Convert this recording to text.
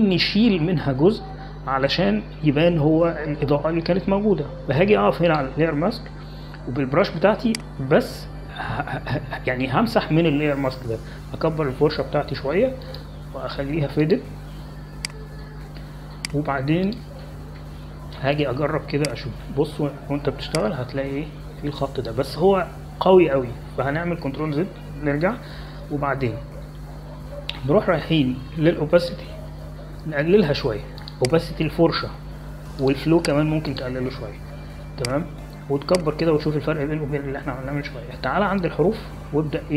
نشيل منها جزء علشان يبان هو الاضاءة اللي كانت موجودة. فهاجي اقف هنا على اللاير ماسك وبالبراش بتاعتي بس يعني همسح من اللاير ماسك ده، اكبر الفرشة بتاعتي شوية واخليها فيدد، وبعدين هاجي اجرب كده اشوف. بص وانت بتشتغل هتلاقي ايه في الخط ده، بس هو قوي قوي. فهنعمل كنترول زد نرجع، وبعدين نروح رايحين للاوباسيتي نقللها شويه، اوباسيتي الفرشه والفلو كمان ممكن تقلله شويه، تمام، وتكبر كده وتشوف الفرق بينه وبين اللي احنا عملناه من شويه. تعالى عند الحروف وابدا